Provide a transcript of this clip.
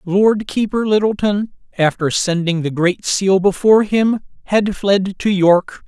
Lord Keeper Littleton, after sending the Great Seal before him, had fled to York,